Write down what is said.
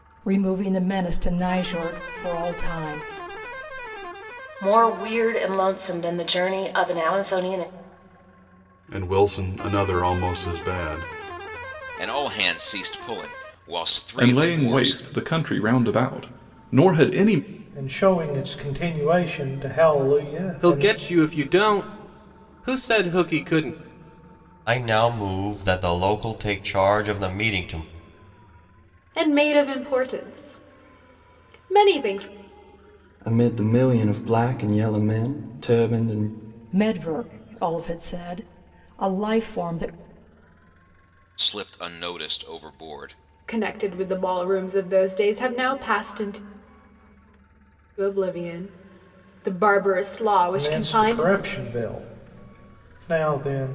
removing the menace to Nyjord for all time. More weird and lonesome than the journey of an Amazonian. And Wilson, another almost as bad. And all hands ceased pulling, whilst three and laying waste the country round about, nor had any... And showing its continuation to Hallelujah. He'll get you if you don't. Who said Hooky couldn't? I now move that the local take charge of the meeting to... And made of importance. Many things. Amid the million of black and yellow men, turbaned and... Medverk, Ulf had said. A life form that... slipped unnoticed overboard. Connected with the ballrooms of those days have now passed into oblivion. The barbarous law which confined... corruption bill. Now then...